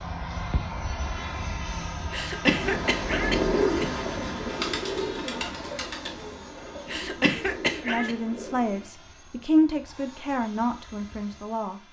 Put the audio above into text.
Rather than slaves, the king takes good care not to infringe the law.